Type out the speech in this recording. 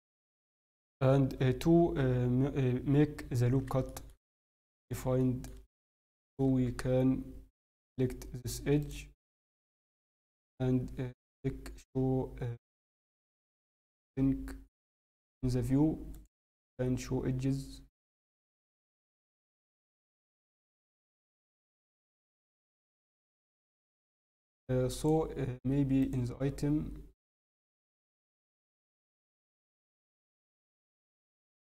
and to make the loop cut defined, so we can select this edge and click show sync in the view and show edges. So maybe in the item